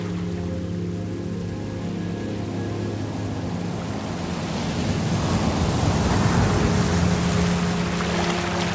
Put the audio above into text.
(no speech)